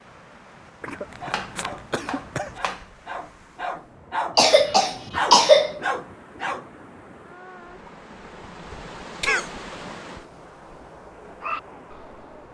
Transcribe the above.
(no speech)